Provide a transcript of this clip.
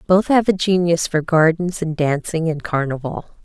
Both have a genius for gardens and dancing and carnival.